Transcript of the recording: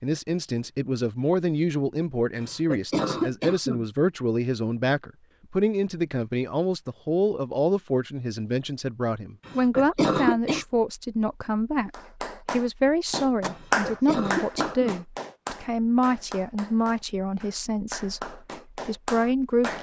In this instance, it was of more than usual import and seriousness, as Edison was virtually his own backer, putting into the company almost the whole of all the fortune his inventions had brought him. When Gluck found that Schwartz did not come back, he was very sorry and did not know what to do. He became mightier and mightier on his senses. His brain grew